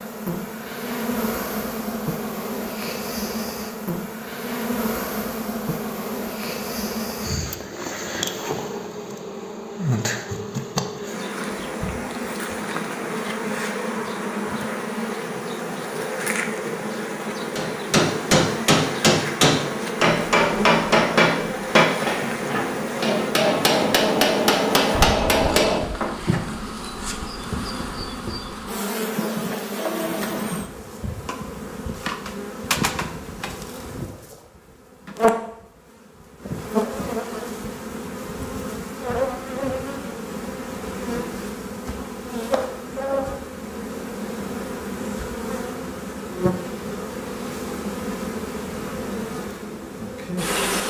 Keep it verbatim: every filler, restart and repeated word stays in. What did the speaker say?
(no speech)